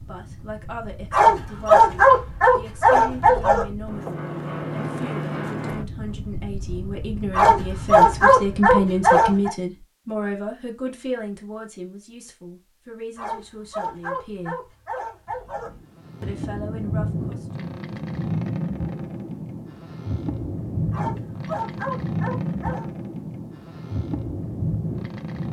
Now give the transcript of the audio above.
But, like other X devices, the experience can be normal, and few of the 180 were ignorant of the offence which their companions had committed. Moreover, her good feeling towards him was useful, for reasons which will shortly appear. But a fellow in rough costume.